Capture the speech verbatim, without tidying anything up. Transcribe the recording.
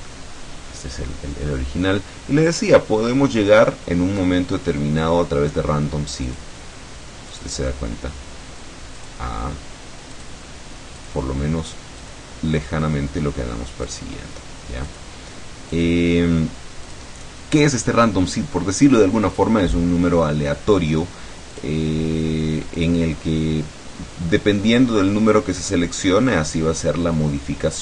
Este es el, el, el original. Y les decía, podemos llegar en un momento determinado a través de random seed. Usted se da cuenta. A, por lo menos, lejanamente lo que andamos persiguiendo. ¿Ya? Eh, ¿Qué es este random seed? Por decirlo de alguna forma, es un número aleatorio eh, en el que, dependiendo del número que se seleccione, así va a ser la modificación